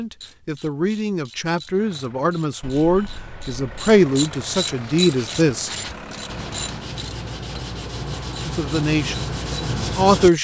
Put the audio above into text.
if the reading of chapters of Artemus Ward is a prelude to such a deed as this. Of the nation. Author